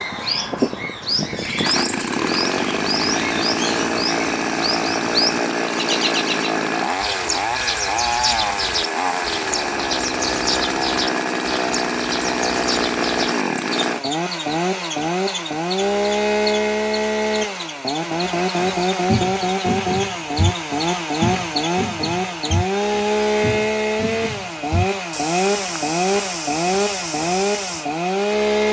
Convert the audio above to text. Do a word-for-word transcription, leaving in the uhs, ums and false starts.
(no speech)